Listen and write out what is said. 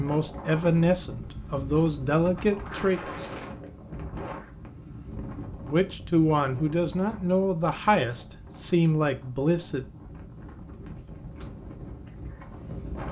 most evanescent of those delicate traits which to one who does not know the highest seem like bliss